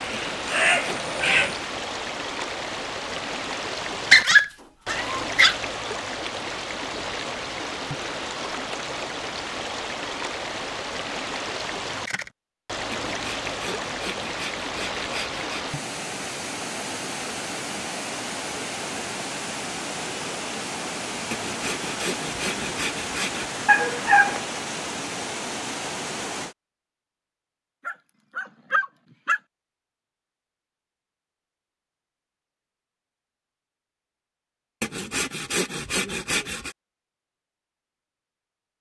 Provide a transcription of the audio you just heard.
(no speech)